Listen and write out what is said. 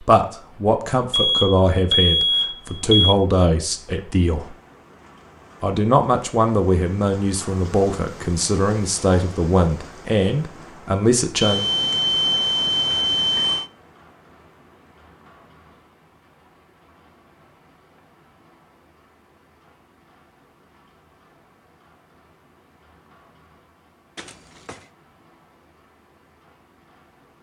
But what comfort could I have had for 2 whole days at Deal? I do not much wonder we have no news from the Baltic, considering the state of the wind, and, unless it changes...